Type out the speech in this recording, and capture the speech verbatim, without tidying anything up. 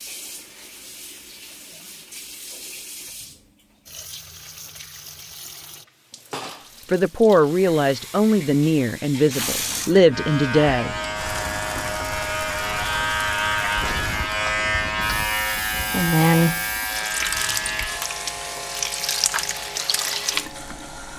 For the poor realized only the near and visible, lived in today. And then